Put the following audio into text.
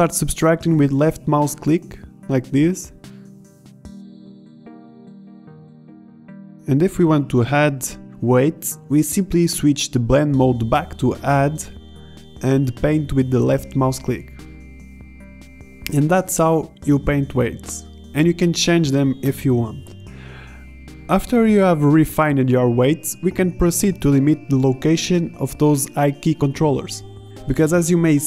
Start subtracting with left mouse click, like this. And if we want to add weight, we simply switch the blend mode back to add and paint with the left mouse click. And that's how you paint weights, and you can change them if you want. After you have refined your weights, we can proceed to limit the location of those iKey controllers, because as you may